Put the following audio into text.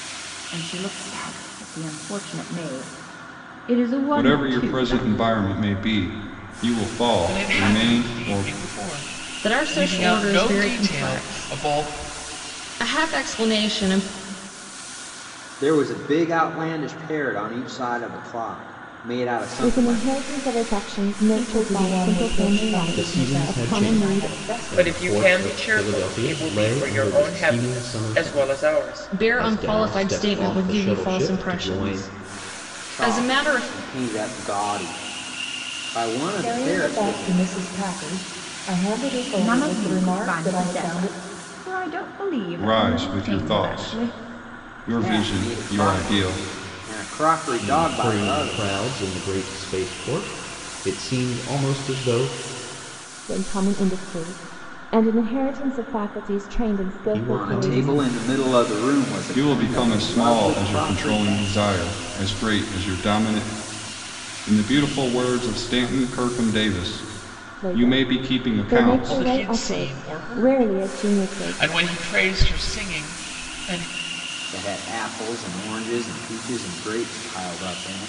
and she looked sad at the unfortunate maid. It is a wonder. Whatever your present environment may be, you will fall, remain, or... That our social order is very complex. A half explanation of... There was a big outlandish parrot on each side of the clock, made out of something. With an inheritance of affections nurtured by a single family life, a common need. But if you can be cheerful, it will be for your own happiness as well as ours. Bare unqualified statement would give you false impressions. As a matter of... He's that gaudy. By one of the parrots... to Mrs. Packard, I handed it over with the remark that I found it. For I don't believe... Rise with your thoughts. Your vision, your ideal. And a crockery dog by the crowds in the great spaceport, it seemed almost as though... in common industry, and an inheritance of faculties trained in skillful... On a table in the middle of the room was... You will become as small as your controlling desire, as great as your dominant... In the beautiful words of Stanton Kirkham Davis, you may be keeping accounts. All that he had seen were her. Rarely as geniuses. And when he praised her singing, and... They had apples and oranges and peaches and grapes piled up in it.